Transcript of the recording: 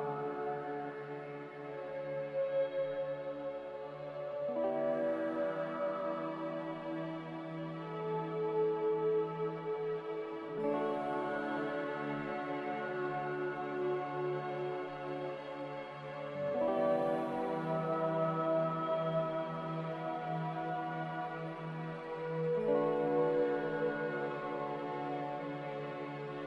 (no speech)